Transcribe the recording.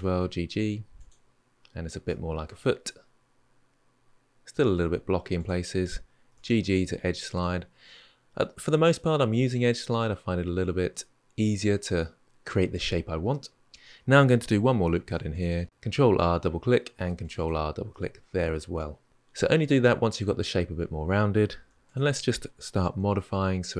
well, GG. And it's a bit more like a foot. Still a little bit blocky in places. GG to edge slide. For the most part, I'm using edge slide. I find it a little bit easier to create the shape I want. Now I'm going to do one more loop cut in here. Control R, double click, and Control R, double click there as well. So only do that once you've got the shape a bit more rounded. And let's just start modifying so